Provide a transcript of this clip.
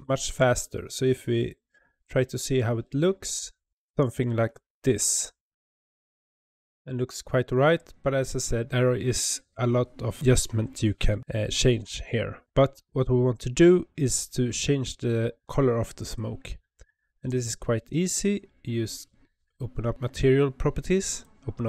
much faster. So if we try to see how it looks, something like this. It looks quite right, but as I said, there is a lot of adjustment you can change here. But what we want to do is to change the color of the smoke. And this is quite easy. You just open up material properties, open